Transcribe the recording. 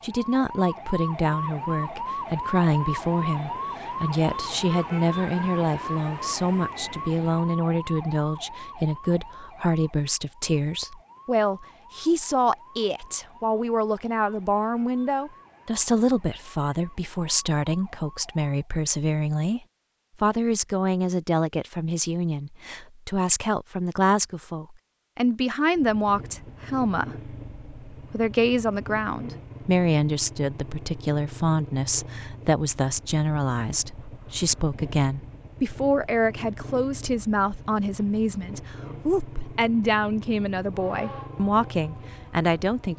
She did not like putting down her work and crying before him, and yet she had never in her life longed so much to be alone in order to indulge in a good hearty burst of tears. Well, he saw it while we were looking out of the barn window. "Just a little bit, Father, before starting," coaxed Mary perseveringly. "Father is going as a delegate from his union to ask help from the Glasgow folk." And behind them walked Helma, with her gaze on the ground. Mary understood the particular fondness that was thus generalized. She spoke again. Before Eric had closed his mouth on his amazement, whoop, and down came another boy. "I'm walking, and I don't think